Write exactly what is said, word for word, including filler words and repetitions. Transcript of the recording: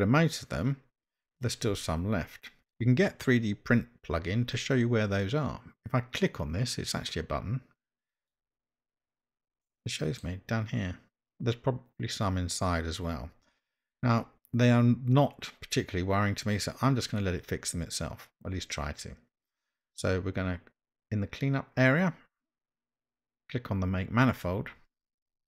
most of them, there's still some left. You can get three D Print plugin to show you where those are. If I click on this, it's actually a button. It shows me down here. There's probably some inside as well. Now, they are not particularly worrying to me, so I'm just going to let it fix them itself, at least try to. So we're going to, in the cleanup area, click on the Make Manifold.